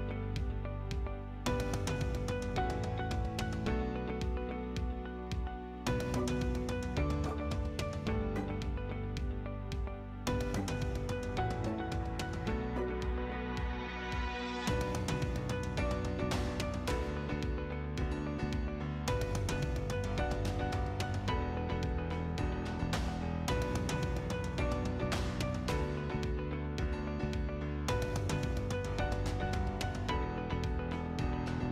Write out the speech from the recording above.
(no speech)